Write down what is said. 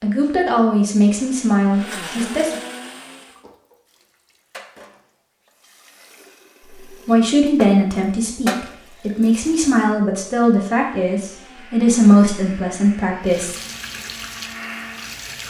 A group that always makes me smile is this. Why should he then attempt to speak? It makes me smile, but still the fact is, it is a most unpleasant practice.